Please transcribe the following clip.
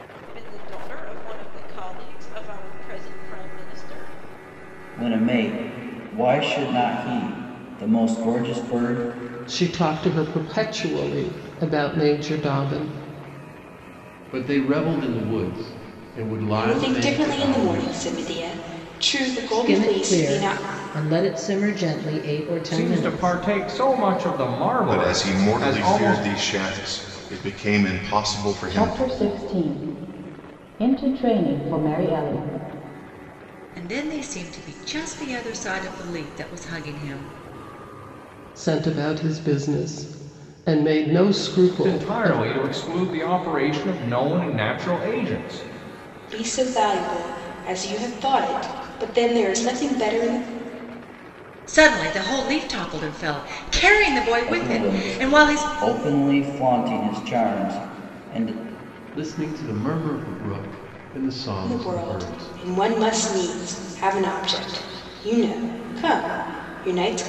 been the daughter of one of the colleagues of our present Prime Minister? When a mate, why should not he, the most gorgeous bird? She talked to her perpetually about Major Dobbin. But they reveled in the woods and would lie. You think differently in the morning, said Medea. True, the golden fleece may not. And let it simmer gently 8 or 10 minutes. Seems to partake so much of the marvelous. But as he mortally feared these shafts, it became impossible for him. Chapter 16. Into training for Mary Ellen. And then they seemed to be just the other side of the leaf that was hugging him. Sent about his business, and made no scruple entirely to exclude the operation of known and natural agents. Be so valuable as you have thought it, but then there is nothing better in... Suddenly the whole leaf toppled and fell, carrying the boy with it, and while he's openly flaunting his charms, and listening to the murmur of the brook and the songs of the birds. And one must needs have an object. You know. Come, your night's